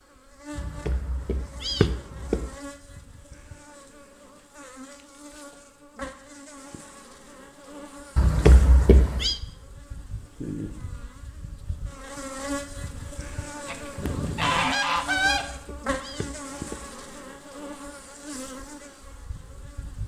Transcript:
(no speech)